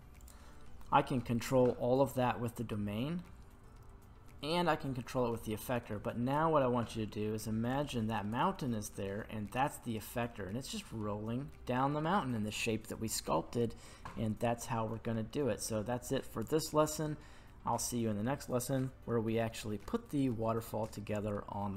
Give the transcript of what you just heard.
I can control all of that with the domain, and I can control it with the effector. But now what I want you to do is imagine that mountain is there, and that's the effector, and it's just rolling down the mountain in the shape that we sculpted, and that's how we're going to do it. So that's it for this lesson. I'll see you in the next lesson where we actually put the waterfall together on